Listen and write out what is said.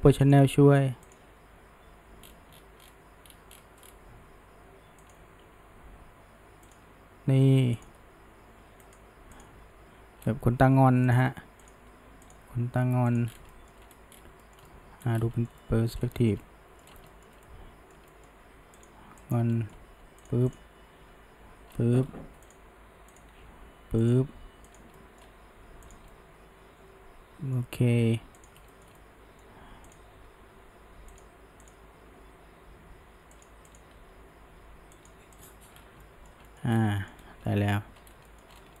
เปิด Channel ช่วยนี่แบบคนตางอนนะฮะคนตางอนดูเป็น perspective งอนปึ๊บปึ๊บปึ๊บโอเคได้แล้ว